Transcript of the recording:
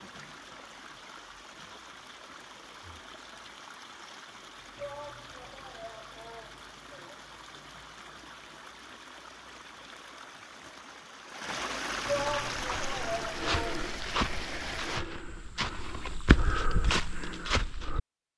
(no speech)